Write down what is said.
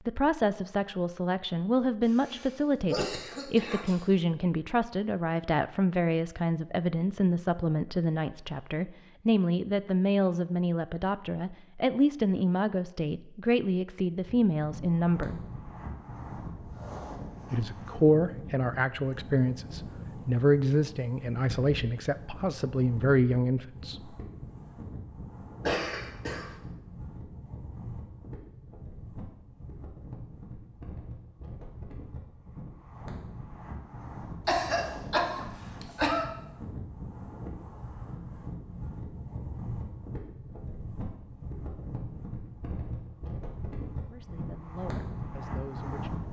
The process of sexual selection will have been much facilitated, if the conclusion can be trusted arrived at from various kinds of evidence in the supplement to the 9th chapter, namely, that the males of many Lepidoptera, at least in the imago state, greatly exceed the females in number. It is a core in our actual experiences, never existing in isolation except possibly in very young infants. Firstly, the lower, as those in which